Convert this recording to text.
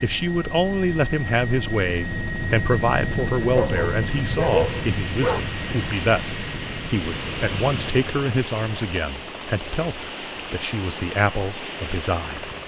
If she would only let him have his way, and provide for her welfare as he saw, in his wisdom, would be best, he would at once take her in his arms again, and tell her that she was the apple of his eye.